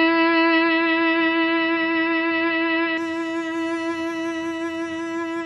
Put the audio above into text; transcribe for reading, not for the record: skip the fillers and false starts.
(no speech)